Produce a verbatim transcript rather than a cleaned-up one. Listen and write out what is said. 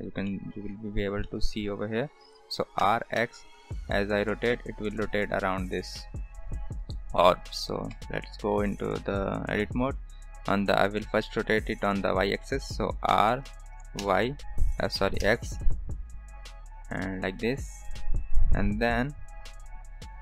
you can you will be able to see over here. So R X, as I rotate, it will rotate around this orb. So let's go into the edit mode. On the I will first rotate it on the Y axis, so R Y uh, sorry X, and like this, and then